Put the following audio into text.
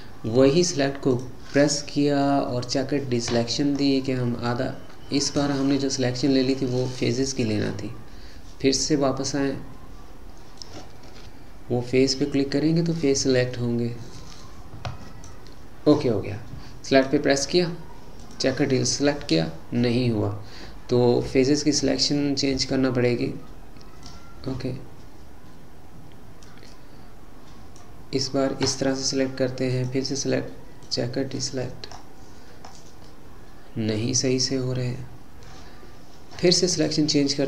वही सिलेक्ट को प्रेस किया और चेक डिसलेक्शन दी कि हम आधा, इस बार हमने जो सिलेक्शन ले ली थी वो फेजेस की लेना थी। फिर से वापस आए, वो फेस पे क्लिक करेंगे तो फेस सिलेक्ट होंगे। ओके हो गया। सिलेक्ट पे प्रेस किया, चेक डील सेलेक्ट किया, नहीं हुआ तो फेजेस की सिलेक्शन चेंज करना पड़ेगी। ओके, इस बार इस तरह से सिलेक्ट करते हैं, फिर से सिलेक्ट, चेक डिसलेक्ट, नहीं सही से हो रहे हैं, फिर से सिलेक्शन चेंज कर